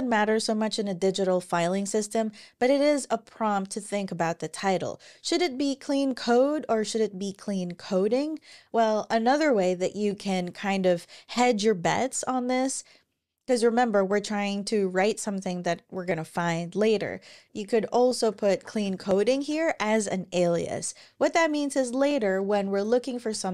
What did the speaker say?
matter so much in a digital filing system, but it is a prompt to think about the title. Should it be clean code or should it be clean coding? Well, another way that you can kind of hedge your bets on this, because remember, we're trying to write something that we're going to find later. You could also put clean coding here as an alias. What that means is later, when we're looking for something